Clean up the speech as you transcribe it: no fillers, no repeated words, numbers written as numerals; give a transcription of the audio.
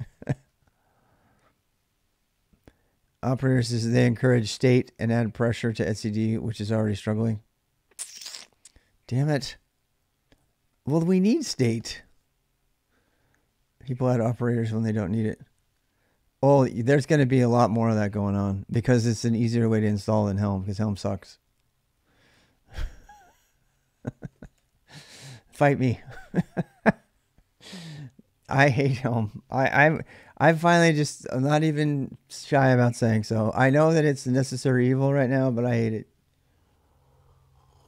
Operator says they encourage state and add pressure to SED, which is already struggling. Damn it. Well, we need state. People add operators when they don't need it. Oh, there's going to be a lot more of that going on because it's an easier way to install than Helm, because Helm sucks. Fight me. I hate Helm. I finally just, I'm not even shy about saying so. I know that it's a necessary evil right now, but I hate it.